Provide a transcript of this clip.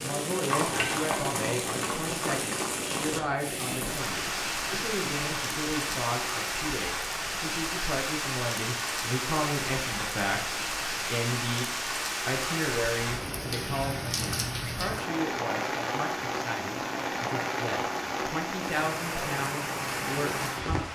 Although the SPF make a 20-second sugar ice on the tongue, this will begin to fully thaw for 2 days, which is correctly promoting the common entry defect in the itinerary to the column. Our treated was much exciting because 20,000 pounds worth of